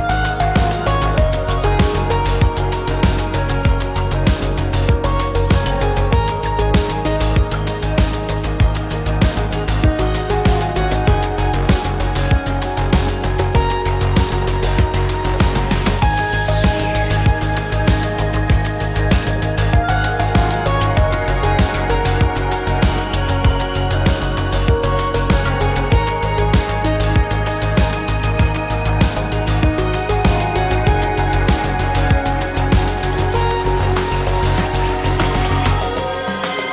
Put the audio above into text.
(no speech)